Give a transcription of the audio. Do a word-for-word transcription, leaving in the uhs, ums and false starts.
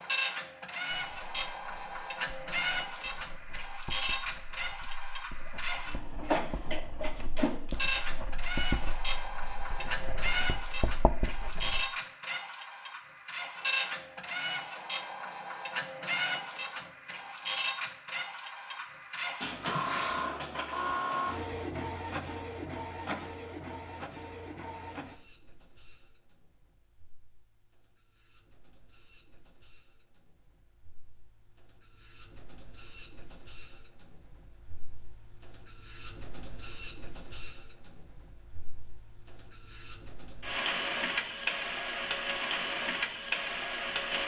(no speech)